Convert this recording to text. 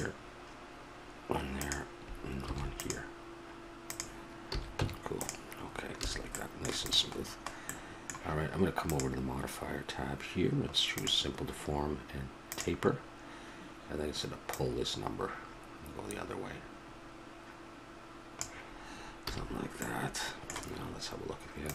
One there and one here. Cool. Okay, just like that, nice and smooth. All right, I'm going to come over to the modifier tab here. Let's choose simple deform and taper. I think it's going to pull this number and go the other way. Something like that. Now let's have a look again.